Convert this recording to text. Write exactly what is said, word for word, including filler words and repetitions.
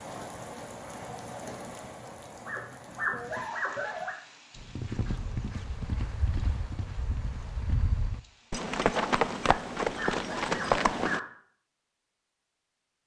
(no speech)